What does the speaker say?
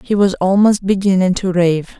He was almost beginning to rave.